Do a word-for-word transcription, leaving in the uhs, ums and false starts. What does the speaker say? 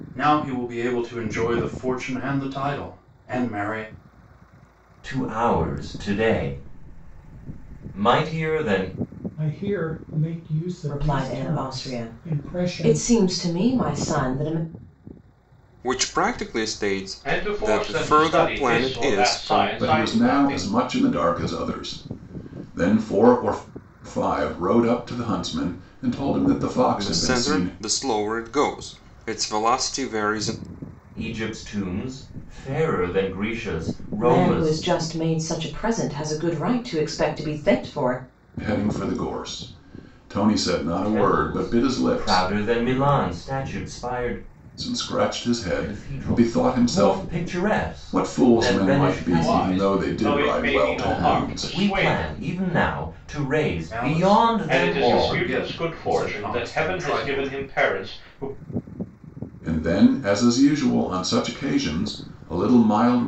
Now he will be able to enjoy the fortune and the title, and marry. Two hours today. Mightier than... I hear, make use of... replied Anne of Austria. Impression. It seems to me, my son, that... A... Which practically states that the further a planet is from... But he was now as much in the dark as others. Then four or five rode up to the huntsman and told him that the fox had been seen... The center, the slower it goes. Its velocity varies in... Egypt's tombs, fairer than Grecia's, Roma's... Man who has just made such a present has a good right to expect to be thanked for it. Heading for the gorse. Tony said not a word, but bit his lips. Prouder than Milan, statue-inspired... and scratched his head, and bethought himself picturesque. What fools men might be, even though they did ride well to hounds. We plan, even now, to raise beyond them all... And it is his good fortune that heaven has given him parents who... And then, as is usual on such occasions, a little mild